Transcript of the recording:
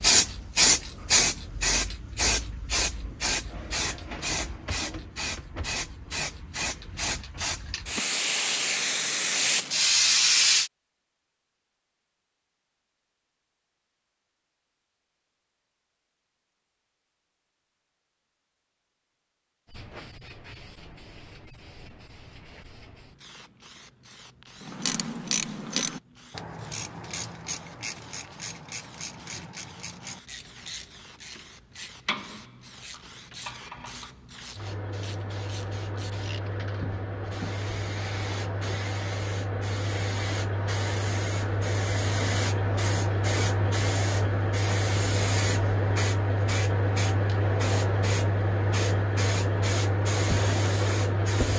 (no speech)